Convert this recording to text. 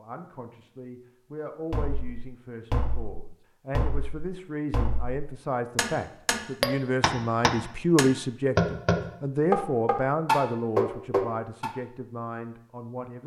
Unconsciously, we are always using first chords. And it was for this reason I emphasized the fact that the universal mind is purely subjective, and therefore bound by the laws which apply to subjective mind on whatever